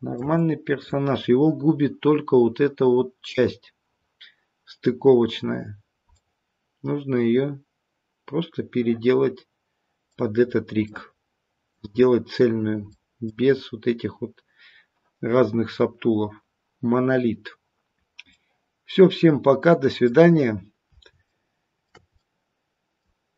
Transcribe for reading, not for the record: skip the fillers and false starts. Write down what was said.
Нормальный персонаж. Его губит только вот эта вот часть стыковочная. Нужно ее просто переделать под этот риг. Сделать цельную. Без вот этих вот разных сабтулов. Монолит. Все, всем пока, до свидания.